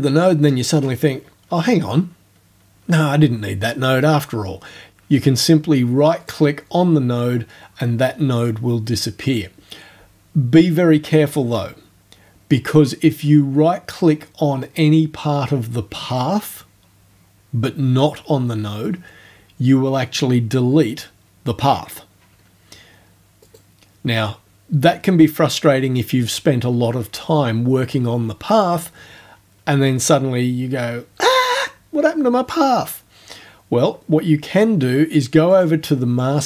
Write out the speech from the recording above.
the node, and then you suddenly think, oh, hang on. No, I didn't need that node after all. You can simply right-click on the node and that node will disappear. Be very careful though, because if you right-click on any part of the path, but not on the node, you will actually delete the path. Now, that can be frustrating if you've spent a lot of time working on the path and then suddenly you go, ah, what happened to my path? Well, what you can do is go over to the master